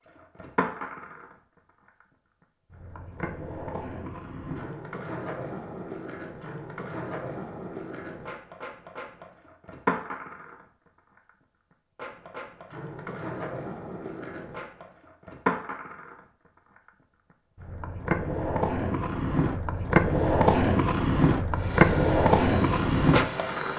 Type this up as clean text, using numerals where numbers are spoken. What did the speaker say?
(no speech)